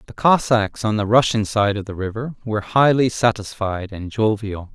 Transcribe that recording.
The Cossacks on the Russian side of the river were highly satisfied and jovial.